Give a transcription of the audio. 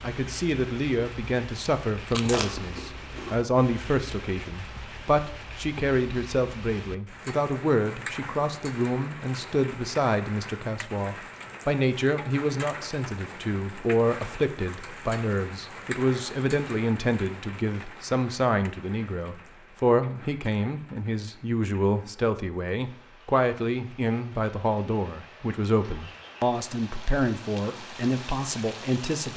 I could see that Leah began to suffer from nervousness, as on the first occasion, but she carried herself bravely. Without a word, she crossed the room and stood beside Mr. Caswall. By nature, he was not sensitive to, or afflicted by nerves. It was evidently intended to give some sign to the Negro, for he came, in his usual stealthy way, quietly in by the hall door, which was open. Lost in preparing for, and if possible, anticipating